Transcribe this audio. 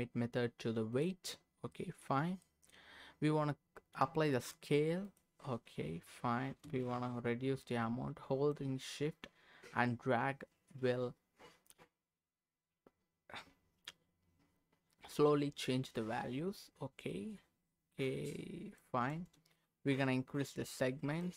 method to the weight. Okay, fine. We want to apply the scale. Okay, fine. We want to reduce the amount. Holding shift and drag will slowly change the values. Okay, fine. We're gonna increase the segments.